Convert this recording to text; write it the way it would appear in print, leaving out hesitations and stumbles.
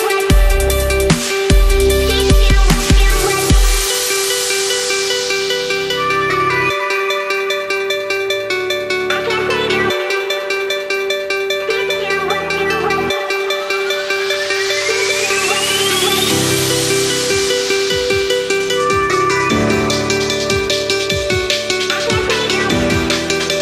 (no speech)